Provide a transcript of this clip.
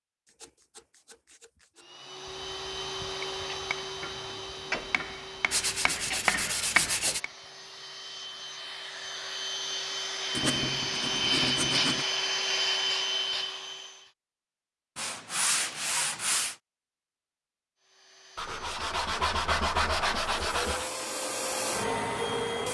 (no speech)